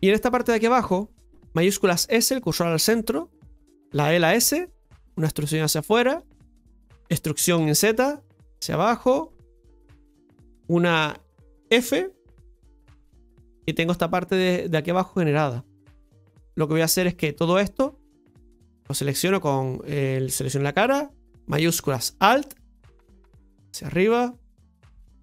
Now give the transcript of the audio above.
Y en esta parte de aquí abajo, mayúsculas S, el cursor al centro, la E, la S, una instrucción hacia afuera, instrucción en Z, hacia abajo, una F, y tengo esta parte de aquí abajo generada. Lo que voy a hacer es que todo esto lo selecciono con selecciono la cara, mayúsculas Alt, hacia arriba,